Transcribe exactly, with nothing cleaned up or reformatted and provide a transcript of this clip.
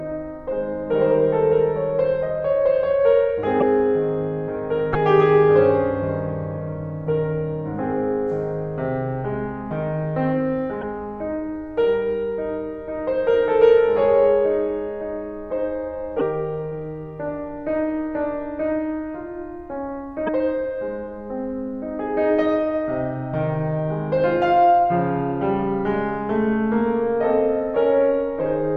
(no speech)